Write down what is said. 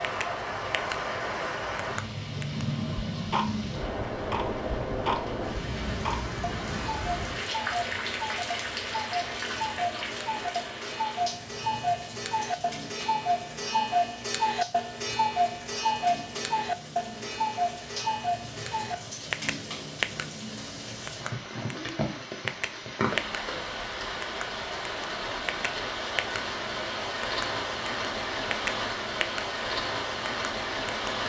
(no speech)